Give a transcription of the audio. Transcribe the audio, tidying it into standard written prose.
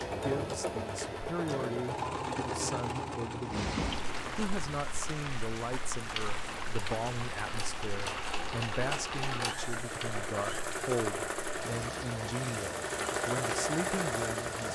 gives the superiority to the sun over the wind. Who has not seen the lights of earth, the balmy atmosphere, and basking nature become dark, cold, and ungenial, when the sleeping wind has